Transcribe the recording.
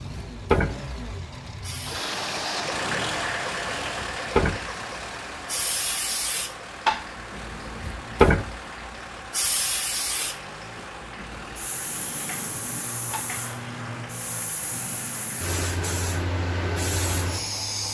(no speech)